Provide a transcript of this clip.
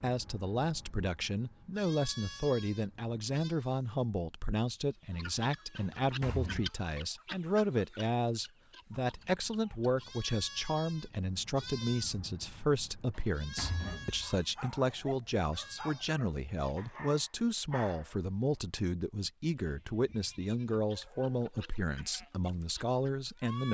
As to the last production, no less an authority than Alexander von Humboldt pronounced it an exact and admirable treatise, and wrote of it as "that excellent work which has charmed and instructed me since its first appearance." Which such intellectual jousts were generally held, was too small for the multitude that was eager to witness the young girl's formal appearance among the scholars and the